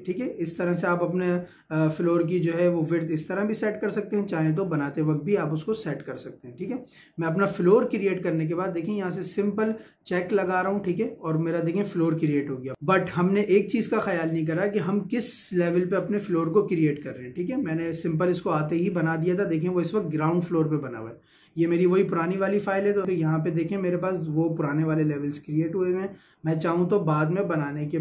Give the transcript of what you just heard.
ठीक है। इस तरह से आप अपने फ्लोर की जो है वो विड्थ इस तरह भी सेट कर सकते हैं, चाहे तो बनाते वक्त भी आप उसको सेट कर सकते हैं, ठीक है। मैं अपना फ्लोर क्रिएट करने के बाद देखिए यहाँ से सिंपल चेक लगा रहा हूँ, ठीक है, और मेरा देखिए फ्लोर क्रिएट हो गया। बट हमने एक चीज़ का ख्याल नहीं करा कि हम किस लेवल पे अपने फ्लोर को क्रिएट कर रहे हैं, ठीक है। मैंने सिंपल इसको आते ही बना दिया था, देखिए वो इस वक्त ग्राउंड फ्लोर पे बना हुआ है। ये मेरी वही पुरानी वाली फाइल है, तो यहाँ पे देखें मेरे पास वो पुराने वाले लेवल्स क्रिएट हुए हैं। मैं चाहूँ तो बाद में बनाने के